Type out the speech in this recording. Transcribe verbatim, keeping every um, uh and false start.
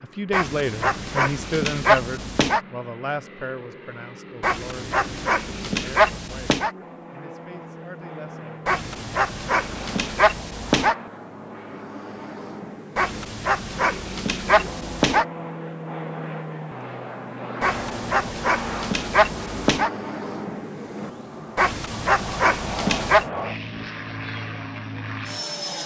A few days later, when he stood uncovered while the last prayer was pronounced over Laura's grave, his hair was white, and his face hardly less